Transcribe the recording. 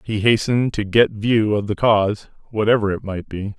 He hastened to get view of the cause, whatever it might be.